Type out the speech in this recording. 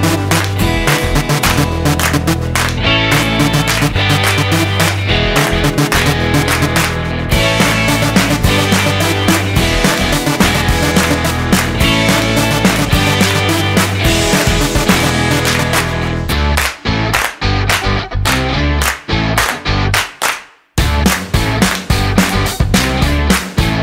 (no speech)